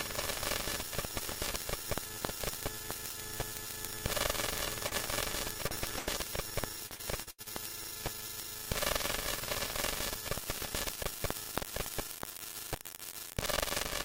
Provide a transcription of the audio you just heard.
(no speech)